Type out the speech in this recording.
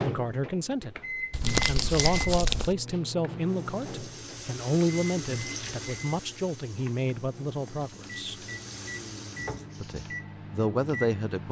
The garter consented, and Sir Launcelot placed himself in the cart, and only lamented that with much jolting he made but little progress. The whether they had